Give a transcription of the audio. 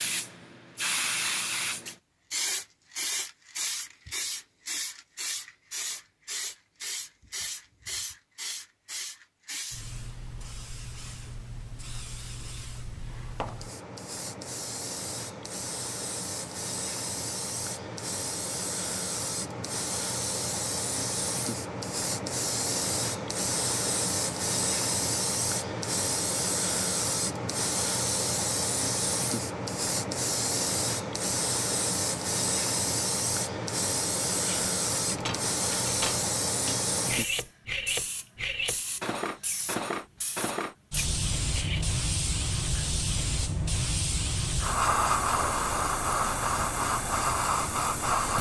(no speech)